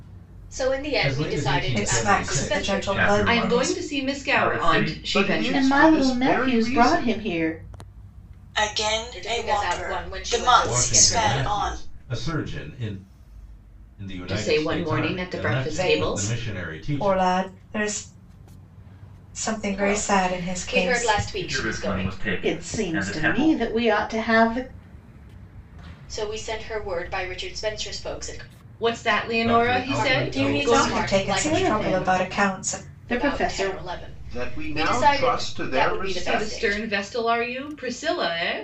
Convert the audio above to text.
So in the end, we decided to ask the gentle blood. I am going to see Miss Gower, Aunt, she ventured. And my little nephews brought him here. Again, they wanderer. The months sped on. A surgeon in the United States. To say one morning at the breakfast table. The missionary teacher. Poor lad, there's something very sad in his case. We heard last week she was going. It seems to me that we ought to have the... So we sent her word by Richard Spencer's folks at... What's that, Leonora? He said. Do you need to take such trouble about accounts? The professor. That we now trust to their reception. The stern Vestal, are you? Priscilla, eh?